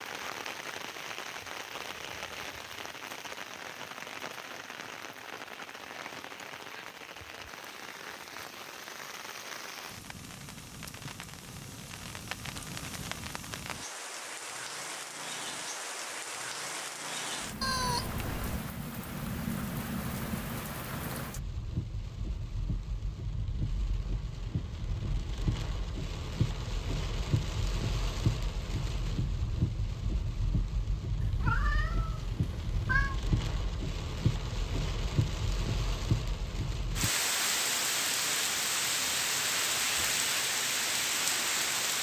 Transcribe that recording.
(no speech)